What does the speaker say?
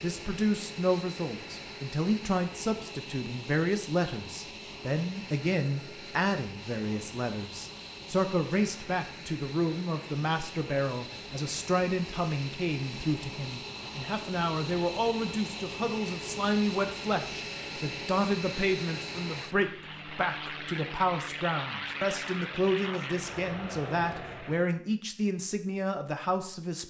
This produced no result until he tried substituting various letters, then again adding various letters. Sarka raced back to the room of the Master Beryl as a strident humming came through to him. In half an hour they were all reduced to huddles of slimy wet flesh that dotted the pavements from the break back to the palace grounds, dressed in the clothing of this Gens or that, wearing each the insignia of the house of his